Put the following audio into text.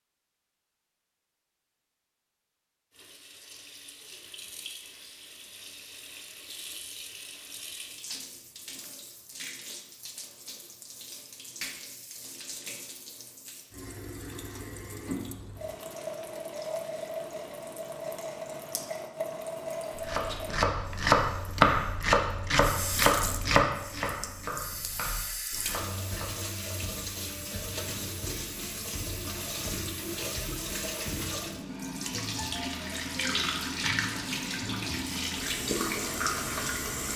(no speech)